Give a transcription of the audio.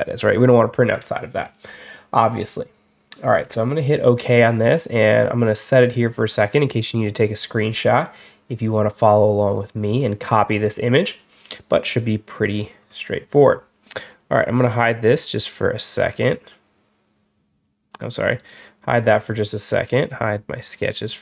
is, right? We don't want to print outside of that, obviously. All right, so I'm going to hit OK on this, and I'm going to set it here for a second in case you need to take a screenshot if you want to follow along with me and copy this image, but should be pretty straightforward. All right, I'm going to hide this just for a second. I'm sorry, hide that for just a second. Hide my sketches